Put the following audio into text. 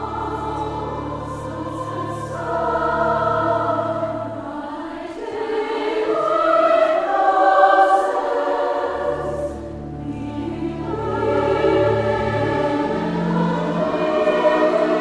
(no speech)